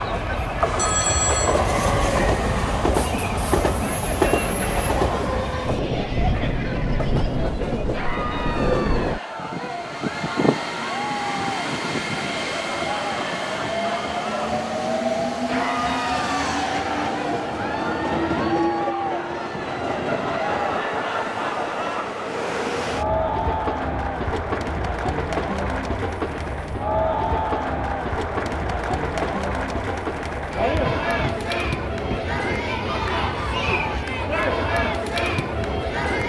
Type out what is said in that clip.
(no speech)